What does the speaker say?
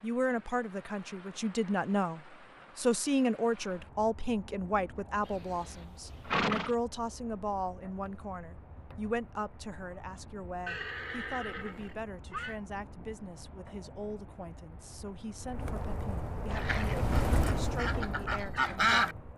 You were in a part of the country which you did not know. So seeing an orchard all pink and white with apple blossoms, and a girl tossing a ball in one corner, you went up to her to ask your way. He thought it would be better to transact business with his old acquaintance, so he sent for Pepin, striking the air to the mountain.